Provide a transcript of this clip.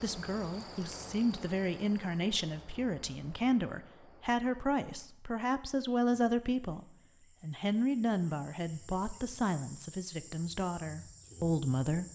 This girl, who seemed the very incarnation of purity and candor, had her price, perhaps as well as other people, and Henry Dunbar had bought the silence of his victim's daughter. "Old mother!"